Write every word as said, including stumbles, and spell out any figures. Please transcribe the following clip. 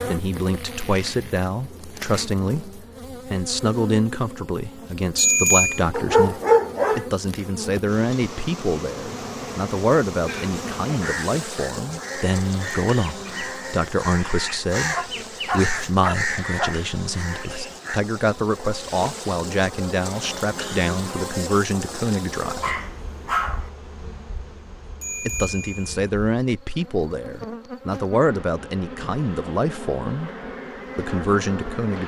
Then he blinked twice at Val, trustingly, and snuggled in comfortably against the Black Doctor's neck. It doesn't even say there are any people there. Not a word about any kind of life form. Then go along, Doctor Arnquist said, with my congratulations and blessings. Tiger got the request off while Jack and Dal strapped down for the conversion to Koenig Drive. It doesn't even say there are any people there. Not a word about any kind of life form. The conversion to Koenig